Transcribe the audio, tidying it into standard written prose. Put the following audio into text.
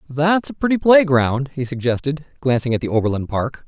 That's a pretty playground, he suggested, glancing at the Oberlin Park.